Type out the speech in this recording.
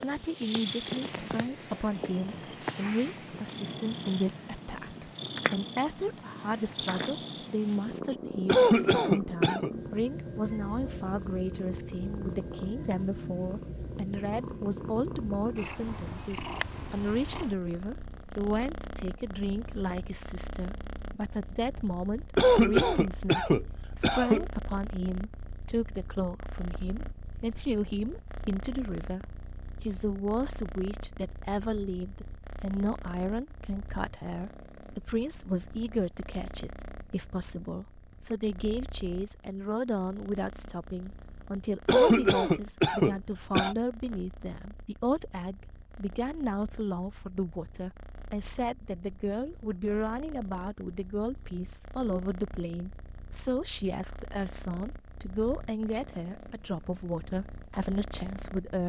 Nothing immediately sprang upon him. Henry persisted in their attack, and after a hard struggle they mastered him a second time. Ring was now in far greater esteem with the king than before, and Red was all the more discontented. On reaching the river, he went to take a drink like his sister, but at that moment Ring and Snati sprang upon him, took the cloak from him, and threw him into the river. She's the worst witch that ever lived, and no iron can cut her. The prince was eager to catch it, if possible, so they gave chase and rode on without stopping, until all the horses began to founder beneath them. The old hag began now to long for the water, and said that the girl would be running about with the gold piece all over the plain. So she asked her son to go and get her a drop of water. Having a chance with her